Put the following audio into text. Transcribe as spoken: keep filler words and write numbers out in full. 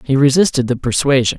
He resisted the persuasion.